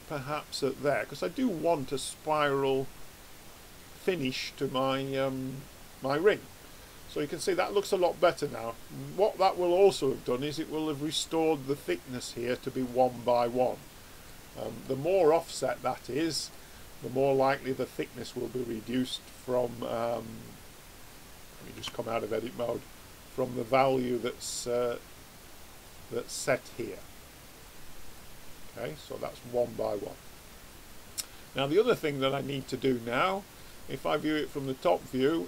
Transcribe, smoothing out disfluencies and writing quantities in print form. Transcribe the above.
perhaps at there, because I do want a spiral finish to my my ring. So you can see that looks a lot better now. What that will also have done is it will have restored the thickness here to be 1 by 1. The more offset that is, the more likely the thickness will be reduced from, let me just come out of edit mode, from the value that's set here. Okay, so that's 1 by 1. Now the other thing that I need to do now, if I view it from the top view,